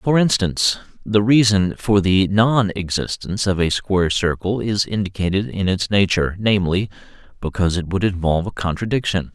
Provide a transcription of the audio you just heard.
For instance, the reason for the non-existence of a square circle is indicated in its nature, namely, because it would involve a contradiction.